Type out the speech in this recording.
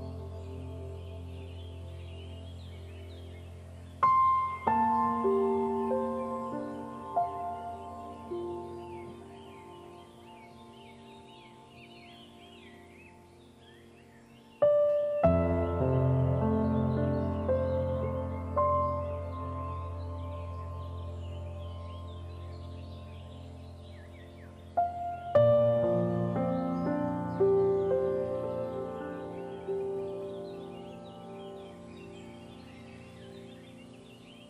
(no speech)